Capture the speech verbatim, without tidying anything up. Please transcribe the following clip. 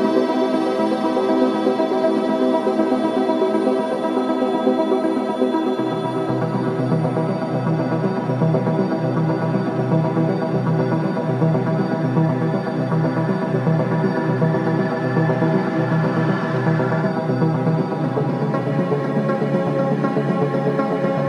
(no speech)